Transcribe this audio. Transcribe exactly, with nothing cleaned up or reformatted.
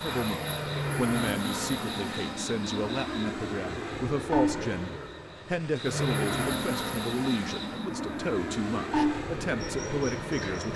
When the man you secretly hate sends you a Latin epigram with a false gender, hendecasyllables with a questionable elision, amidst a toe too much, attempts at poetic figures with